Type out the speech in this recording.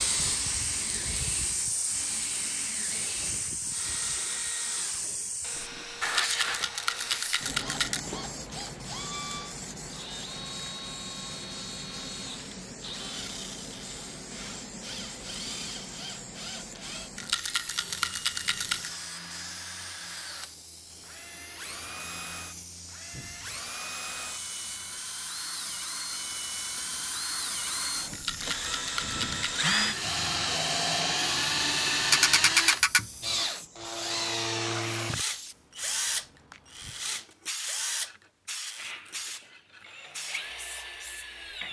(no speech)